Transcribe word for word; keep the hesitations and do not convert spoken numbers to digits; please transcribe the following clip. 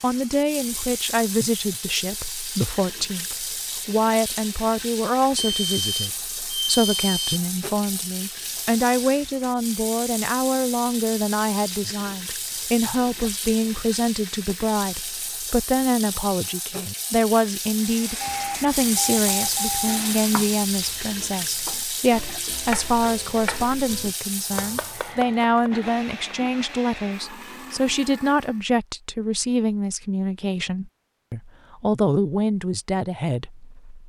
On the day in which I visited the ship, the fourteenth, Wyatt and party were also to visit it, so the captain informed me, and I waited on board an hour longer than I had designed, in hope of being presented to the bride. But then an apology came. There was, indeed, nothing serious between Genji and this princess. Yet, as far as correspondence was concerned, they now and then exchanged letters, so she did not object to receiving this communication, although the wind was dead ahead.